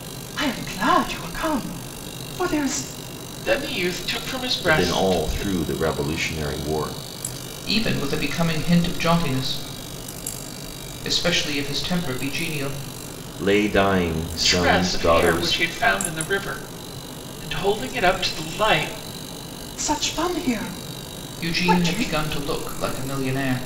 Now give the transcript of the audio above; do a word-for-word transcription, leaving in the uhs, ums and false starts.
I am glad you will come, for there's... Then the youth took from his breast... Been all through the Revolutionary War. Even with a becoming hint of jauntiness. Especially if his temper be genial. Lay dying sons, of daughters... hair which he had found in the river, and holding it up to the light. Such fun here. Eugene had begun to look like a millionaire.